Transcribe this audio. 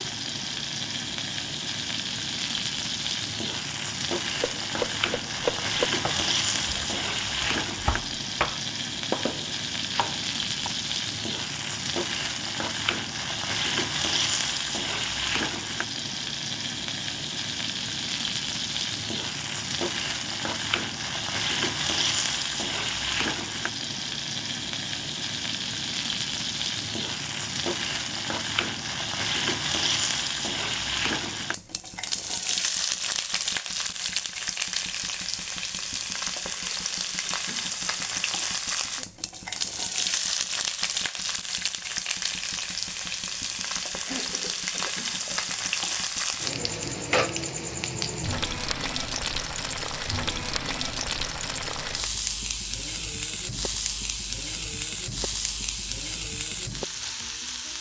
(no speech)